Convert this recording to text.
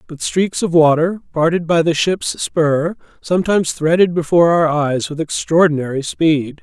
but streaks of water, parted by the ship's spur, sometimes threaded before our eyes with extraordinary speed.